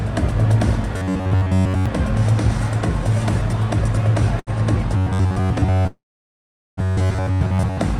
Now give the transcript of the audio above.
(no speech)